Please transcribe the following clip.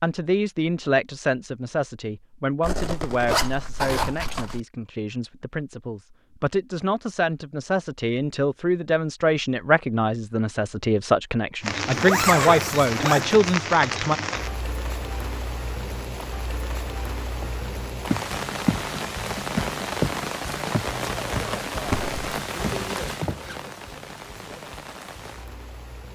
and to these the intellect assents of necessity, when once it is aware of the necessary connection of these conclusions with the principles. But it does not assent of necessity until through the demonstration it recognises the necessity of such connection. I drink to my wife's woe, to my children's rags, to my...